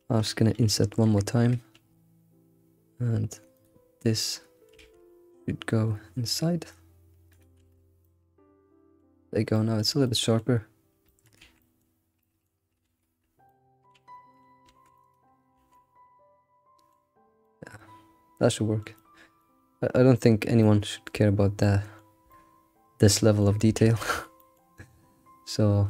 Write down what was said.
I'm just gonna insert one more time, and this should go inside. There you go, now it's a little bit sharper. Yeah, that should work. I don't think anyone should care about this level of detail. So